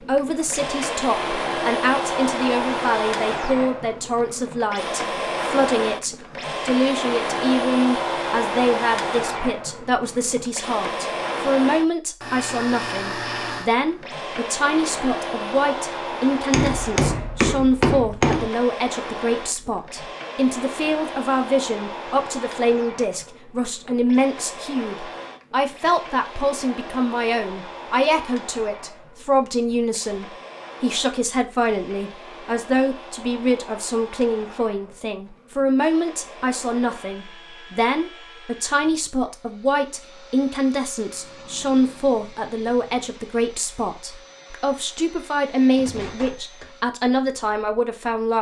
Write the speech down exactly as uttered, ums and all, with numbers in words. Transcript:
Over the city's top and out into the oval valley they poured their torrents of light, flooding it, deluging it even as they had this pit that was the city's heart. For a moment I saw nothing. Then a tiny spot of white incandescence shone forth at the lower edge of the great spot. Into the field of our vision, up to the flaming disc, rushed an immense cube. I felt that pulsing become my own. I echoed to it, throbbed in unison. He shook his head violently, as though to be rid of some clinging, cloying thing. For a moment I saw nothing. Then a tiny spot of white incandescence shone forth at the lower edge of the great spot. Of stupefied amazement which, at another time, I would have found